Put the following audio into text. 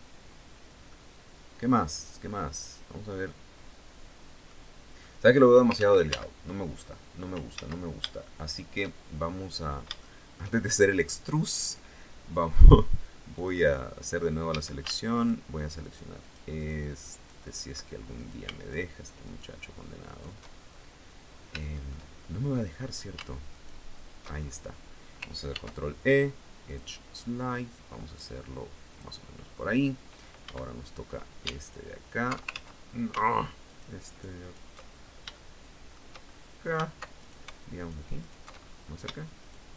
¿Qué más? ¿Qué más? Vamos a ver. Sabe que lo veo demasiado delgado. No me gusta. No me gusta. No me gusta. Así que vamos a... Antes de hacer el extrus, voy a hacer de nuevo la selección. Voy a seleccionar si es que algún día me deja este muchacho condenado. No me va a dejar, ¿cierto? Ahí está. Vamos a hacer control E, Edge Slide. Vamos a hacerlo más o menos por ahí. Ahora nos toca este de acá. No, este de acá. Digamos aquí. Más cerca.